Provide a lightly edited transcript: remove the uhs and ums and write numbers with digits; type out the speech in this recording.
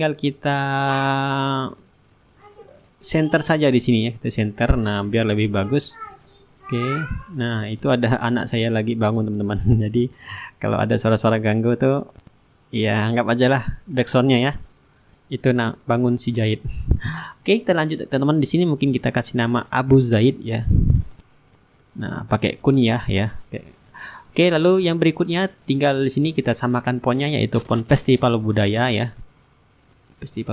tinggal kita center saja di sini ya, kita center. Nah, biar lebih bagus. Oke. Nah, itu ada anak saya lagi bangun teman-teman. Jadi kalau ada suara-suara ganggu tuh ya anggap aja lah backsoundnya ya. Itu bangun si Zaid. Oke, kita lanjut teman-teman. Di sini mungkin kita kasih nama Abu Zaid ya. Nah, pakai kunyah ya. Oke, lalu yang berikutnya tinggal di sini kita samakan fontnya, yaitu font festival budaya ya. Festival